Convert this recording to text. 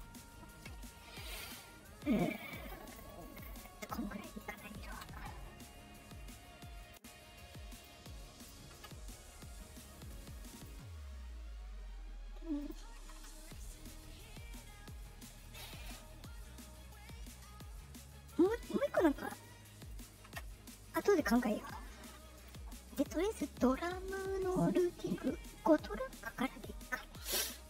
このぐらいいかないでしょうか。もう一個なんか後で考えよう。でとりあえずドラムのルーティング5トラックからでいいか。